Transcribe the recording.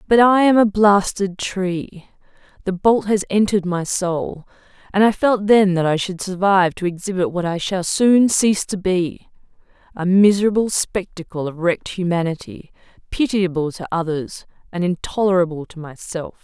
But I am a blasted tree. The bolt has entered my soul, and I felt then that I should survive to exhibit what I shall soon cease to be, a miserable spectacle of wrecked humanity, pitiable to others and intolerable to myself.